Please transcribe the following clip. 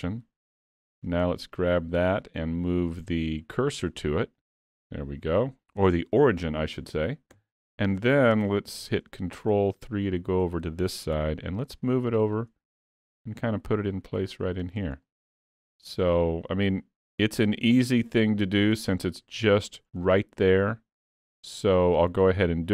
Now let's grab that and move the cursor to it. There we go. Or the origin, I should say. And then let's hit Control 3 to go over to this side. And let's move it over and kind of put it in place right in here. So, I mean, it's an easy thing to do since it's just right there. So I'll go ahead and do